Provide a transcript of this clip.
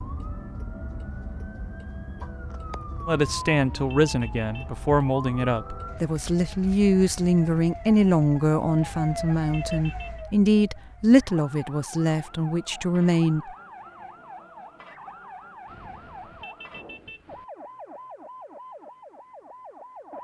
Let it stand till risen again, before moulding it up. There was little use lingering any longer on Phantom Mountain. Indeed, little of it was left on which to remain.